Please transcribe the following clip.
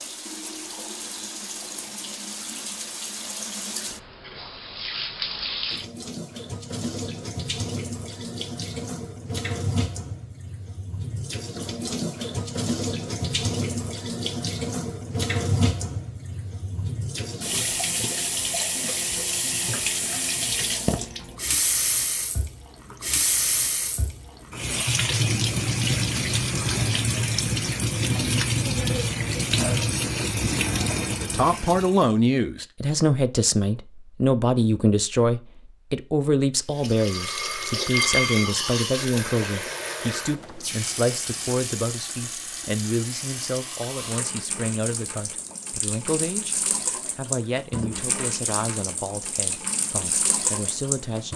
Top part alone used. It has no head to smite, no body you can destroy. It overleaps all barriers. It breaks out in despite of every enclosure. He stooped and sliced the cords about his feet, and releasing himself all at once he sprang out of the cart. But wrinkled age? Have I yet in Utopia set eyes on a bald head, thoughts that are still attached